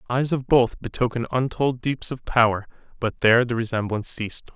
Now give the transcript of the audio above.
Eyes of both betoken untold deeps of power, but there the resemblance ceased.